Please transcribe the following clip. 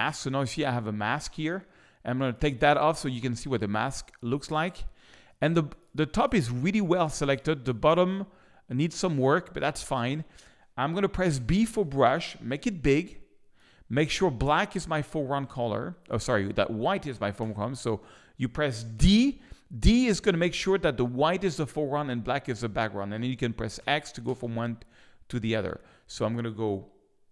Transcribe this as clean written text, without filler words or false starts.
mask. So now you see I have a mask here. I'm going to take that off so you can see what the mask looks like. And the top is really well selected. The bottom needs some work, but that's fine. I'm going to press B for brush, make it big. Make sure black is my foreground color. Oh, sorry, that white is my foreground color. So you press D. D is going to make sure that the white is the foreground and black is the background. And then you can press X to go from one to the other. So I'm going to go